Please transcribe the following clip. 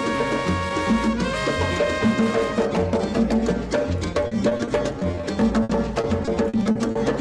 (no speech)